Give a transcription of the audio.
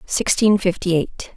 1658.